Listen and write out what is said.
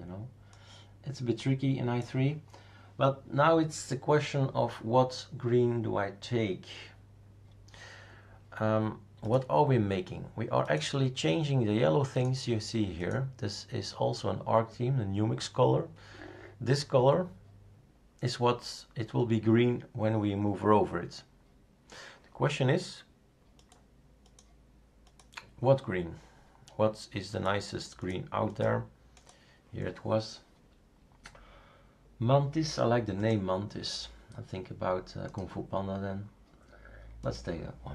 you know. It's a bit tricky in i3, but now it's the question of what green do I take. What are we making? We are actually changing the yellow things you see here. This is also an arc theme, the Numix color. This color is what it will be green when we move over it. The question is, what green? What is the nicest green out there? Here it was. Mantis, I like the name Mantis. I think about Kung Fu Panda then. Let's take that one.